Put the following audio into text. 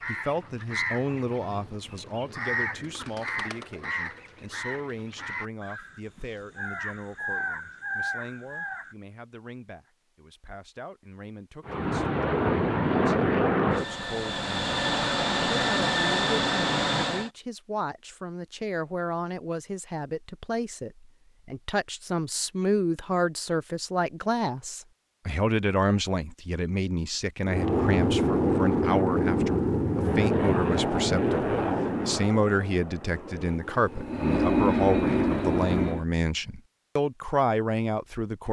He felt that his own little office was altogether too small for the occasion, and so arranged to bring off the affair in the general courtroom. Miss Langmore, you may have the ring back. It was passed out, and Raymond took it and stood to reach his watch from the chair whereon it was his habit to place it, and touched some smooth, hard surface like glass. I held it at arm's length, yet it made me sick, and I had cramps for over an hour afterward. A faint odor was perceptible, the same odor he had detected in the carpet in the upper hallway of the Langmore mansion. The old cry rang out through the court.